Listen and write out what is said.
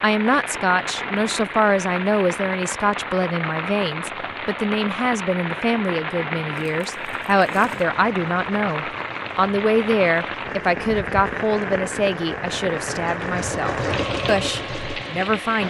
I am not Scotch, nor so far as I know is there any Scotch blood in my veins, but the name has been in the family a good many years. How it got there I do not know. On the way there, if I could have got hold of an assegai, I should have stabbed myself. Push. Never find